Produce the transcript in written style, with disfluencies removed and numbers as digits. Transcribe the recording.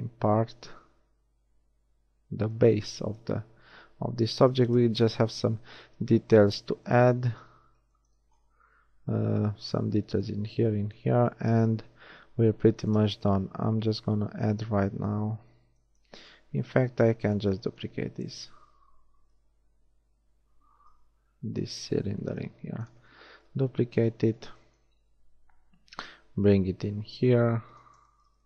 impart the base of this subject. We just have some details to add, some details in here, and we're pretty much done. I'm just gonna add right now. In fact, I can just duplicate this cylinder in here, duplicate it, bring it in here,